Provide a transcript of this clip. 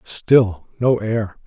Still no air.